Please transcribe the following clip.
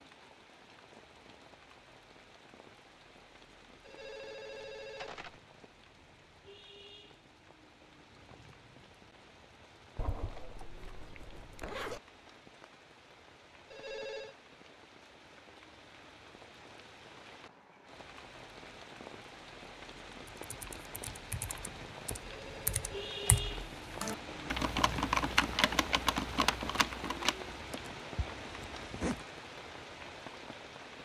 (no speech)